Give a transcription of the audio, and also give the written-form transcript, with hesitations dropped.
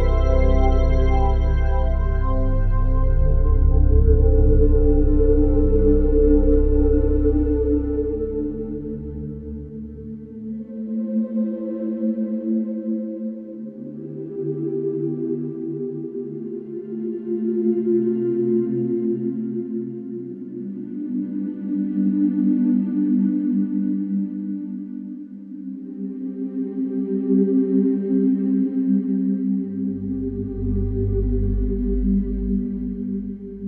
(no speech)